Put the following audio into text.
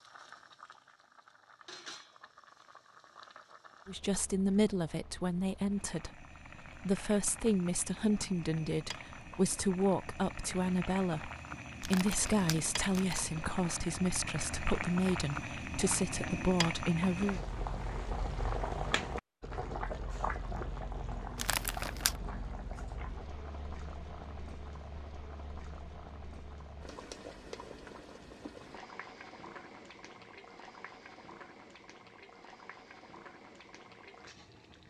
was just in the middle of it when they entered. The first thing Mr. Huntingdon did was to walk up to Annabella. In this guise, Taliesin caused his mistress to put the maiden to sit at the board in her room.